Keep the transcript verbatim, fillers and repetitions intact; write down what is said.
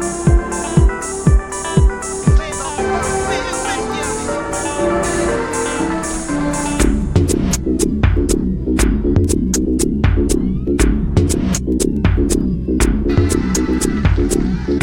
(no speech)